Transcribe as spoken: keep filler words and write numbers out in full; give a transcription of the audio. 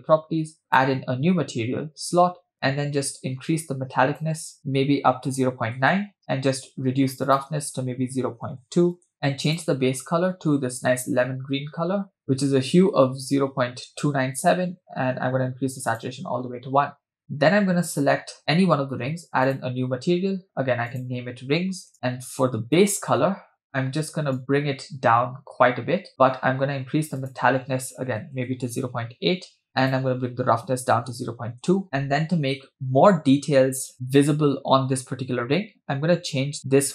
properties, add in a new material, slot, and then just increase the metallicness maybe up to zero point nine and just reduce the roughness to maybe zero point two and change the base color to this nice lemon green color, which is a hue of zero point two nine seven, and I'm going to increase the saturation all the way to one. Then I'm going to select any one of the rings, add in a new material. Again, I can name it rings, and for the base color, I'm just going to bring it down quite a bit, but I'm going to increase the metallicness again, maybe to zero point eight. And I'm going to bring the roughness down to zero point two. And then to make more details visible on this particular ring, I'm going to change this